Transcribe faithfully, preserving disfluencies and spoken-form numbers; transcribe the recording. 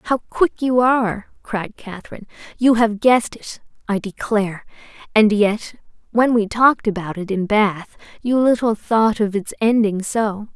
"How quick you are!" cried Catherine. "You have guessed it, I declare. And yet, when we talked about it in Bath, you little thought of its ending so.